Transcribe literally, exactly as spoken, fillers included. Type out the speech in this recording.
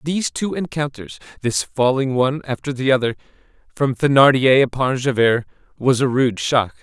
These two encounters, this falling one after the other, from Thénardier upon Javert, was a rude shock.